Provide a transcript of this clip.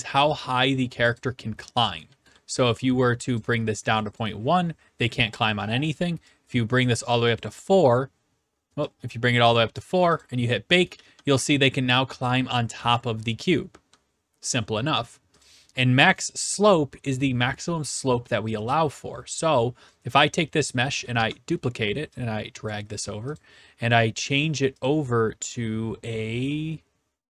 how high the character can climb. So if you were to bring this down to 0.1, they can't climb on anything. If you bring this all the way up to 4, well, if you bring it all the way up to 4 and you hit bake, you'll see they can now climb on top of the cube. Simple enough. And max slope is the maximum slope that we allow for. So if I take this mesh and I duplicate it and I drag this over and I change it over to a